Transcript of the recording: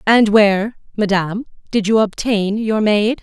And where, madame, did you obtain your maid?